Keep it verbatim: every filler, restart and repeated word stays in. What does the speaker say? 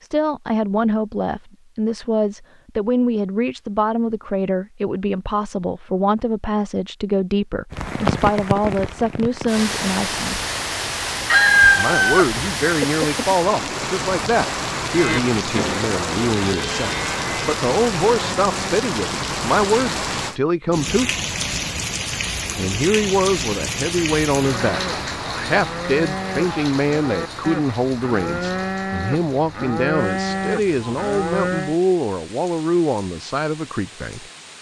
Still, I had one hope left, and this was that when we had reached the bottom of the crater, it would be impossible, for want of a passage, to go deeper, in spite of all the Saknussums and Iceland. My word, you very nearly fall off, just like that. Here, the imitate the mirror wheeling in his sight. But the old horse stopped steady with him, my word, till he come to. And here he was with a heavy weight on his back, a half-dead, fainting man that couldn't hold the reins, and him walking down as steady as an old mountain bull or a wallaroo on the side of a creek bank.